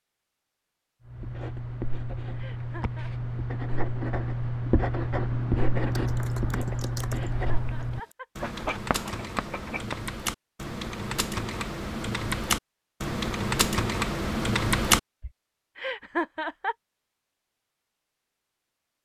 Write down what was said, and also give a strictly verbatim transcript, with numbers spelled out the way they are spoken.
Ha ha ha!